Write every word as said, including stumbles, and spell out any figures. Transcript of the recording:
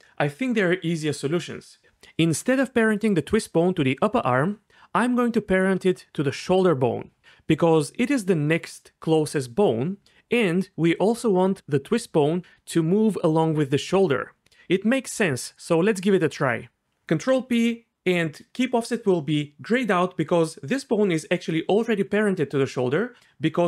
I think there are easier solutions. Instead of parenting the twist bone to the upper arm, I'm going to parent it to the shoulder bone, because it is the next closest bone, and we also want the twist bone to move along with the shoulder. It makes sense, so let's give it a try. Control P and keep offset will be grayed out because this bone is actually already parented to the shoulder because